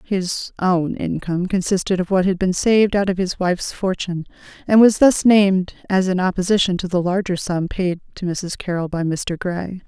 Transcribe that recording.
His own income consisted of what had been saved out of his wife's fortune, and was thus named as in opposition to the larger sum paid to Mrs. Carroll by Mr. Gray.